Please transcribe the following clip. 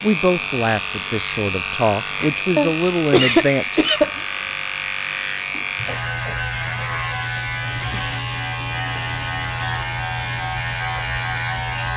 We both laughed at this sort of talk, which was a little in advance.